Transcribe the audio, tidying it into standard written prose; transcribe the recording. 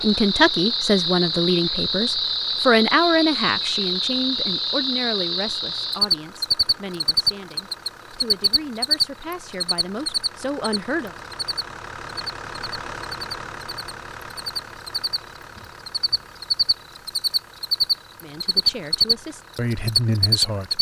In Kentucky, says one of the leading papers, for an hour and a half she enchained an ordinarily restless audience, many were standing, to a degree never surpassed here by the most, so unheard of. Man to the chair to assist. Buried hidden in his heart.